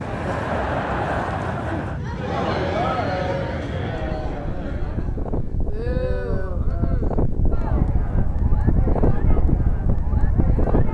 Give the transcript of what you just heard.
(no speech)